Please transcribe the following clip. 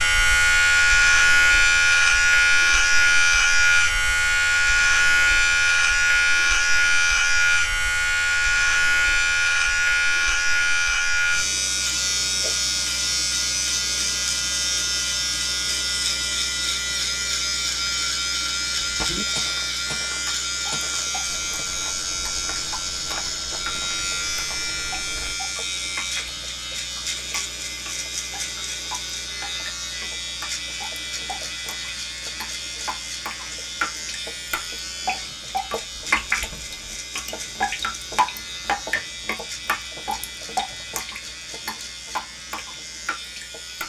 (no speech)